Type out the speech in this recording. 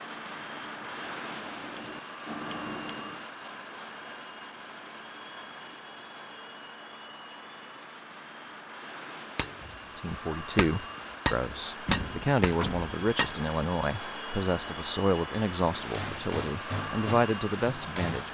1842. Gross. The county was one of the richest in Illinois, possessed of a soil of inexhaustible fertility, and divided to the best advantage